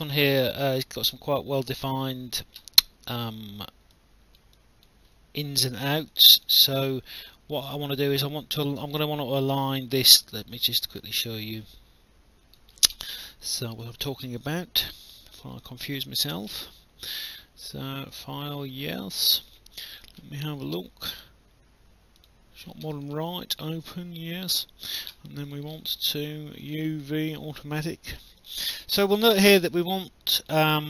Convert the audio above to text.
one here has got some quite well defined ins and outs. So what I want to do is I'm going to want to align this. Let me just quickly show you. So what I'm talking about, before I confuse myself. So file, yes. Let me have a look. Shot modern right, open, yes. And then we want to UV automatic. So we'll note here that we want